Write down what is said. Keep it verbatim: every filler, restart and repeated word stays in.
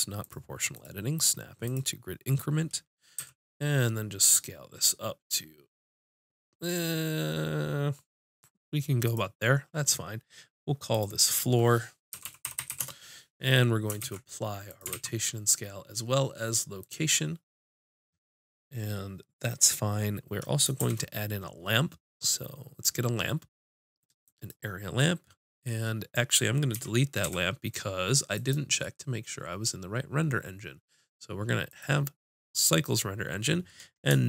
not proportional editing, snapping to grid increment, and then just scale this up to, uh, we can go about there. That's fine. We'll call this floor, and we're going to apply our rotation and scale as well as location. And that's fine. We're also going to add in a lamp. So let's get a lamp, an area lamp. And actually, I'm going to delete that lamp because I didn't check to make sure I was in the right render engine. So we're going to have Cycles render engine, and